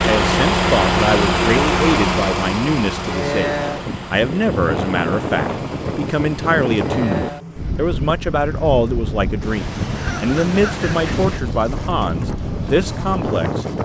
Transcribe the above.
have since thought that I was greatly aided by my newness to the city. I have never, as a matter of fact, become entirely attuned. There was much about it all that was like a dream. And in the midst of my tortures by the Hans, this complex,